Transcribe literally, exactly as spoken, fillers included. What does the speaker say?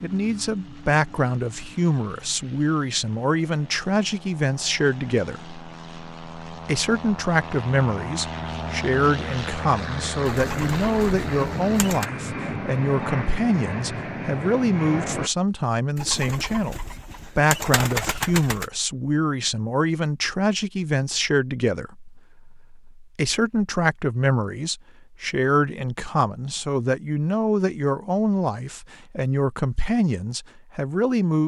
It needs a background of humorous, wearisome, or even tragic events shared together. A certain tract of memories shared in common so that you know that your own life and your companions have really moved for some time in the same channel. Background of humorous, wearisome, or even tragic events shared together. A certain tract of memories shared in common so that you know that your own life and your companions have really moved